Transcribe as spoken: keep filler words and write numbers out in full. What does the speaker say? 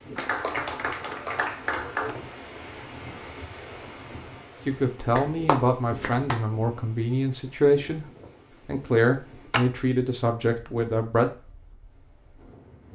You could tell me about my friend in a more convenient situation? And Claire, and he treated the subject with a breath.